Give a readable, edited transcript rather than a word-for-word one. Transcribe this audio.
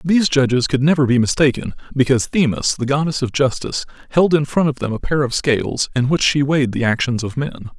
These judges could never be mistaken, because Themis, the goddess of justice, held in front of them a pair of scales in which she weighed the actions of men.